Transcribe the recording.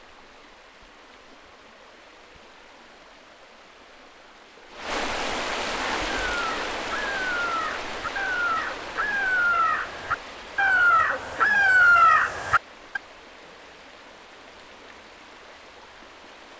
(no speech)